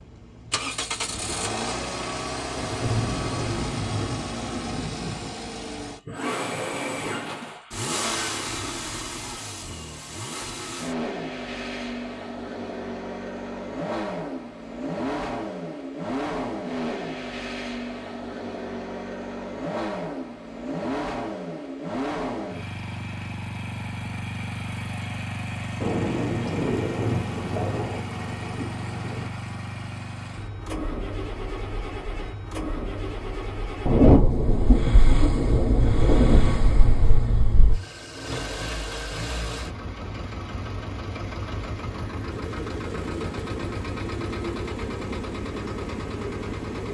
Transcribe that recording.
(no speech)